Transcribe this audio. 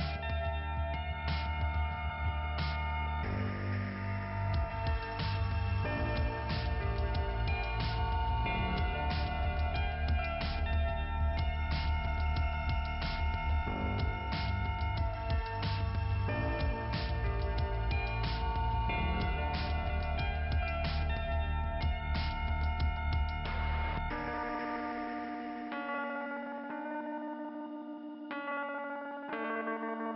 (no speech)